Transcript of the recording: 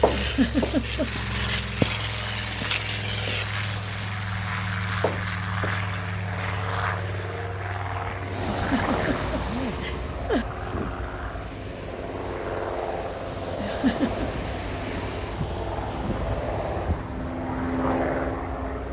(no speech)